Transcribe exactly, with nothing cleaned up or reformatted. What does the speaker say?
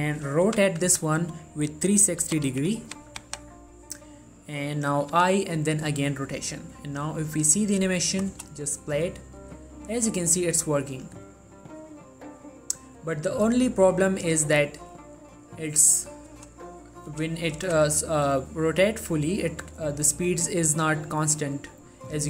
and rotate this one with three sixty degree, and now I, and then again rotation. And now if we see the animation, just play it. As you can see, it's working, but the only problem is that it's when it uh, uh, rotate fully, it uh, the speeds is not constant. As you